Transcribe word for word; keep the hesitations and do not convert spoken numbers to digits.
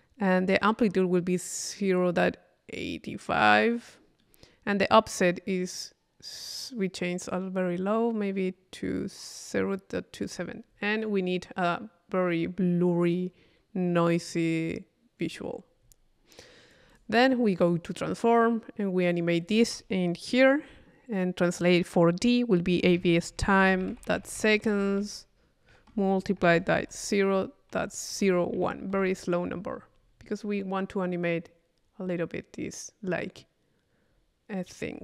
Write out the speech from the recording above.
and the amplitude will be zero point eight five, and the offset is, we change a very low, maybe to zero point two seven, and we need a very blurry, noisy visual. Then we go to transform and we animate this in here, and translate for D will be A B S time that seconds multiplied by zero point zero one, very slow number, because we want to animate a little bit this like a thing.